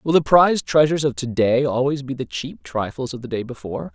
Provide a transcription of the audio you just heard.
Will the prized treasures of today always be the cheap trifles of the day before?